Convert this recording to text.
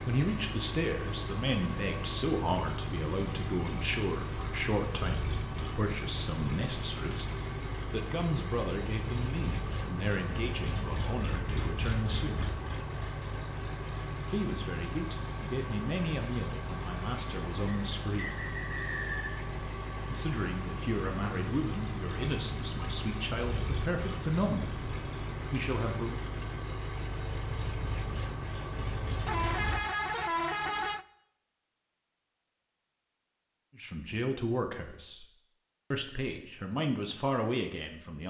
When he reached the stairs, the men begged so hard to be allowed to go on shore for a short time to purchase some nest fruits that Gum's brother gave them leave from their engaging on honour to return soon. He was very good. He gave me many a meal when my master was on the spree. Considering that you are a married woman, your innocence, my sweet child, is a perfect phenomenon. We shall have both. From jail to workhouse. First page. Her mind was far away again from the